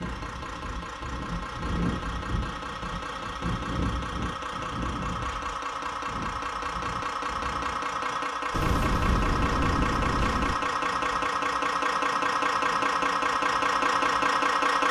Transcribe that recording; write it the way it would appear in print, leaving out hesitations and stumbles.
(no speech)